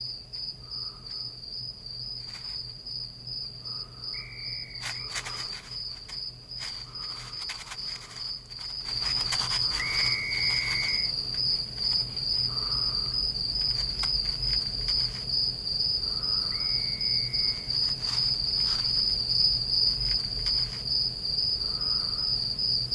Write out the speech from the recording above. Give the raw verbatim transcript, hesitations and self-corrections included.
(no speech)